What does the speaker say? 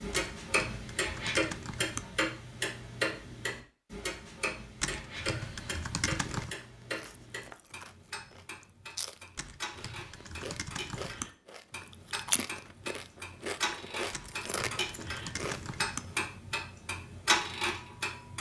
(no speech)